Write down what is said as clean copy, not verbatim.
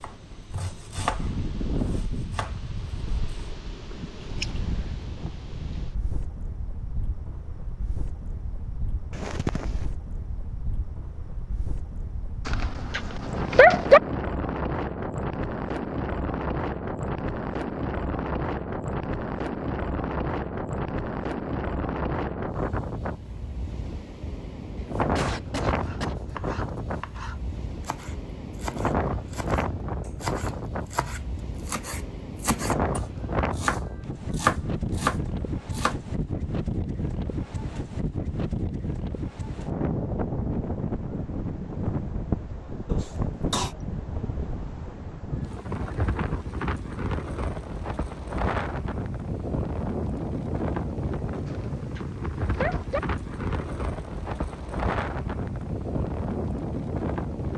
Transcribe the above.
(no speech)